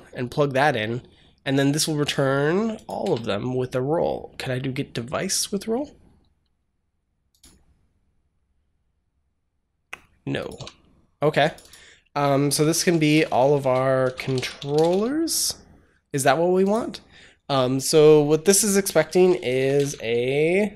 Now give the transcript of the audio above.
and plug that in, and then this will return all of them with a role. Can I do get device with role? No. Okay. So this can be all of our controllers. Is that what we want? So what this is expecting is a